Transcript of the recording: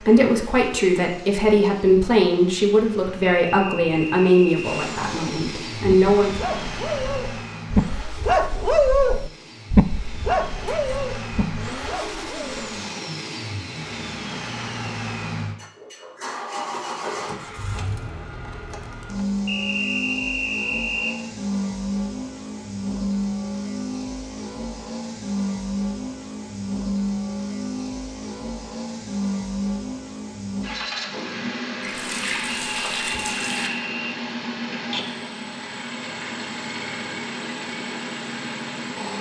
And it was quite true that if Hetty had been plain, she would have looked very ugly and unamiable at that moment. And no one...